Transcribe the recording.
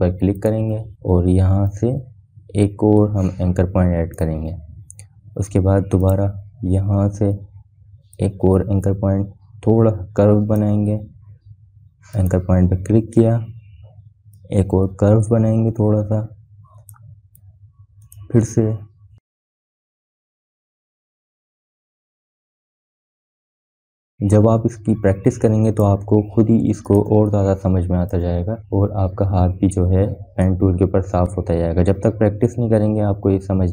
पर क्लिक करेंगे और यहाँ से एक और हम एंकर पॉइंट ऐड करेंगे। उसके बाद दोबारा यहाँ से एक और एंकर पॉइंट, थोड़ा कर्व बनाएंगे, एंकर पॉइंट पर क्लिक किया, एक और कर्व बनाएंगे थोड़ा सा, फिर से जब आप इसकी प्रैक्टिस करेंगे तो आपको खुद ही इसको और ज़्यादा समझ में आता जाएगा और आपका हाथ भी जो है पेन टूल के ऊपर साफ होता जाएगा। जब तक प्रैक्टिस नहीं करेंगे आपको ये समझ